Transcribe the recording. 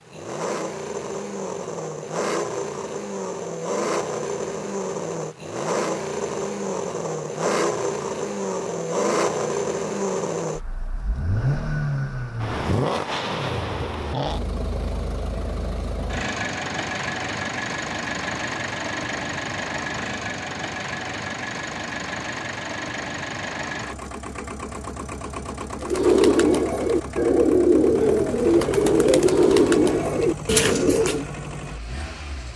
(no speech)